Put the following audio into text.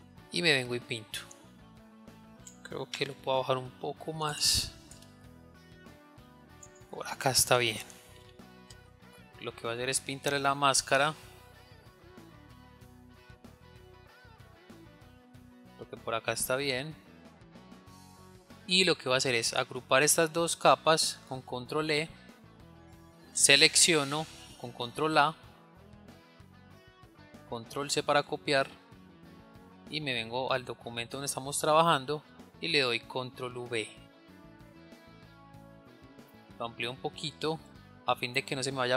y me vengo y pinto. Creo que lo puedo bajar un poco más. Por acá está bien. Lo que voy a hacer es pintarle la máscara. Lo que por acá está bien. Y lo que voy a hacer es agrupar estas dos capas con control E. Selecciono con control A. Control C para copiar. Y me vengo al documento donde estamos trabajando y le doy control V. Lo amplío un poquito a fin de que no se me vaya